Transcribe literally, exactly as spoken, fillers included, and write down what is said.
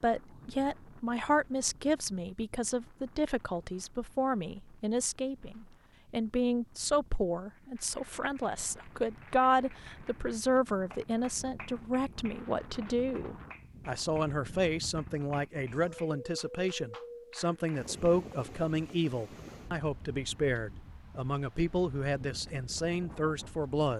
but yet my heart misgives me because of the difficulties before me in escaping, and being so poor and so friendless. Good God, the preserver of the innocent, direct me what to do." I saw in her face something like a dreadful anticipation, something that spoke of coming evil. I hoped to be spared among a people who had this insane thirst for blood.